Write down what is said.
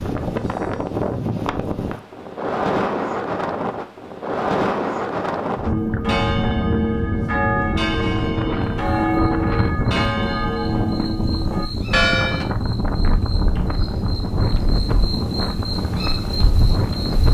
(no speech)